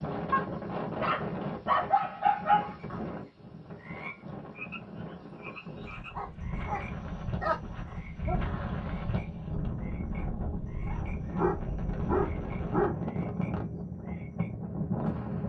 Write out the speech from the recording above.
(no speech)